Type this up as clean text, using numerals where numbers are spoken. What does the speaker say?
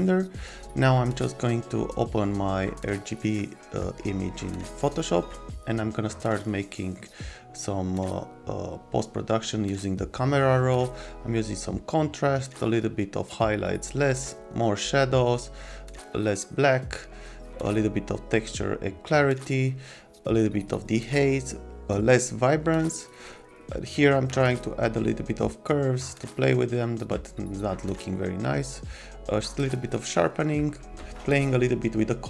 Now I'm just going to open my RGB image in Photoshop, and I'm gonna start making some post-production using the camera raw. I'm using some contrast, a little bit of highlights, more shadows, less black, a little bit of texture and clarity, a little bit of dehaze, less vibrance. Here I'm trying to add a little bit of curves to play with them, but not looking very nice. Just a little bit of sharpening, playing a little bit with the